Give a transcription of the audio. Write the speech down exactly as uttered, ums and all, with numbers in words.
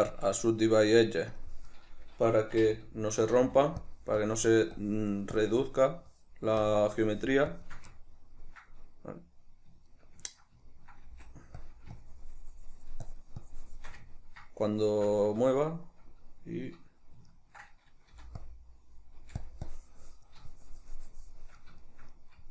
a sus device edges para que no se rompan, para que no se mm, reduzca la geometría. Vale. Cuando mueva y